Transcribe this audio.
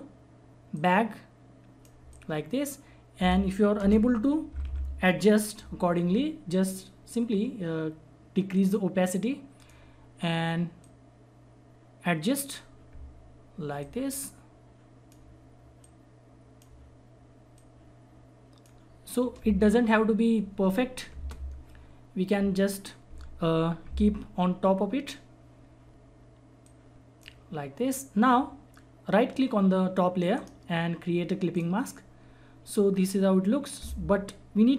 bag like this. And if you are unable to adjust accordingly, just simply decrease the opacity and adjust like this. So it doesn't have to be perfect, we can just keep on top of it like this. Now right click on the top layer and create a clipping mask. So this is how it looks, but we need